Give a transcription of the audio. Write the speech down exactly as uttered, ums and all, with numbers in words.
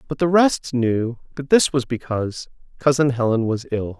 But the rest knew that this was because Cousin Helen was ill.